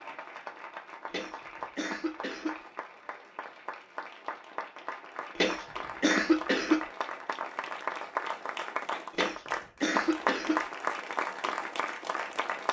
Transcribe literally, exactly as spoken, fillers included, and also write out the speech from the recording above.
(no speech)